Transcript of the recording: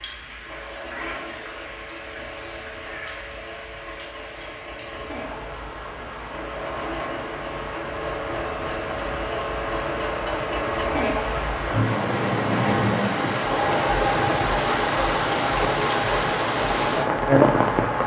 (no speech)